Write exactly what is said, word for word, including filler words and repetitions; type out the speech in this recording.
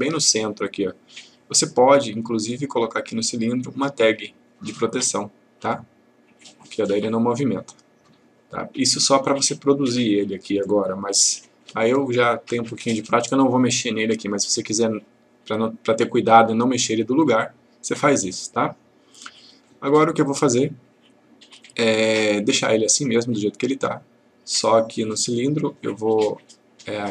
bem no centro aqui, ó. Você pode, inclusive, colocar aqui no cilindro uma tag de proteção, tá? Que daí ele não movimenta. Tá? Isso só para você produzir ele aqui agora, mas aí eu já tenho um pouquinho de prática, eu não vou mexer nele aqui, mas se você quiser, para ter cuidado e não mexer ele do lugar, você faz isso, tá? Agora o que eu vou fazer é deixar ele assim mesmo, do jeito que ele está, só que no cilindro eu vou é,